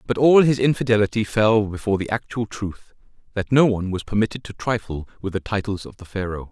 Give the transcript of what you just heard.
But all his infidelity fell before the actual truth, that no one was permitted to trifle with the titles of the pharaoh.